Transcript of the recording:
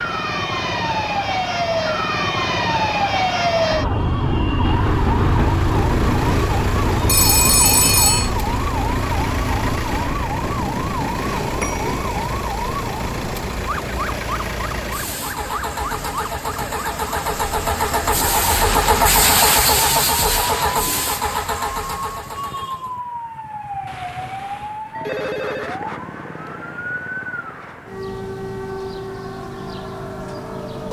(no speech)